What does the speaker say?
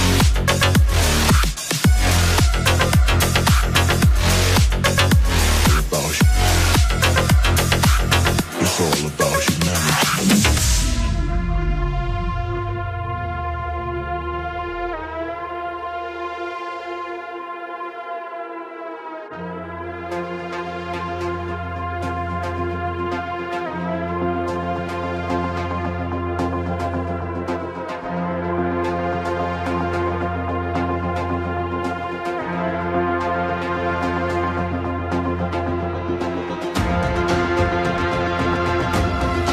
(no speech)